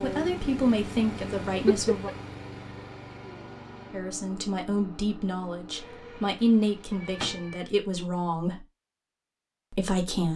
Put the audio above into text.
What other people may think of the rightness or wrong in comparison to my own deep knowledge, my innate conviction that it was wrong. If I can.